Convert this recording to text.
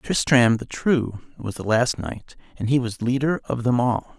Tristram the True was the last knight, and he was leader of them all.